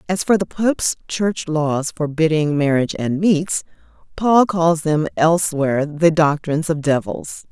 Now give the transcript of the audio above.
As for the Pope's church laws forbidding marriage and meats, Paul calls them elsewhere the doctrines of devils.